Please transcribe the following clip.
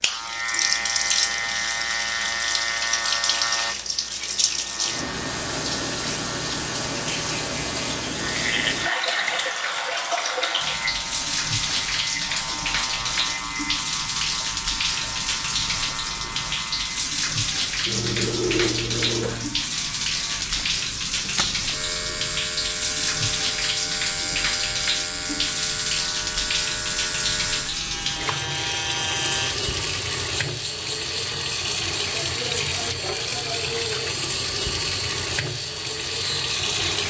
(no speech)